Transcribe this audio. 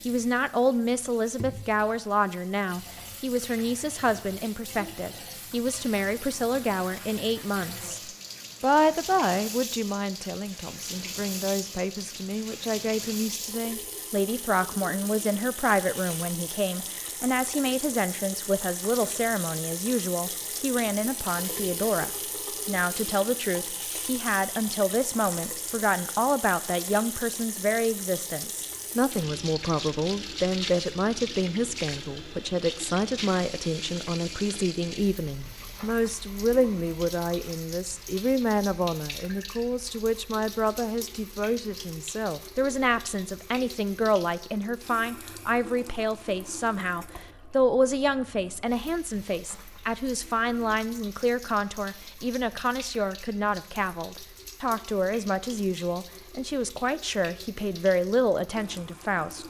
He was not old Miss Elizabeth Gower's lodger now. He was her niece's husband in perspective. He was to marry Priscilla Gower in 8 months. By the by, would you mind telling Thompson to bring those papers to me which I gave him yesterday? Lady Throckmorton was in her private room when he came, and as he made his entrance with as little ceremony as usual, he ran in upon Theodora. Now, to tell the truth, he had, until this moment, forgotten all about that young person's very existence. Nothing was more probable than that it might have been his scandal which had excited my attention on a preceding evening. Most willingly would I enlist every man of honour in the cause to which my brother has devoted himself. There was an absence of anything girl-like in her fine, ivory-pale face somehow, though it was a young face and a handsome face, at whose fine lines and clear contour even a connoisseur could not have cavilled. Talked to her as much as usual, and she was quite sure he paid very little attention to Faust,